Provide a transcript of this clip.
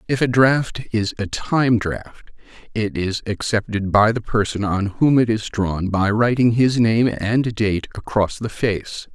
If a draft is a time draft, it is accepted by the person on whom it is drawn by writing his name and date across the face.